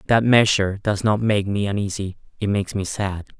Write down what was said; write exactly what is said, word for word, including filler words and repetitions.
That measure does not make me uneasy, it makes me sad.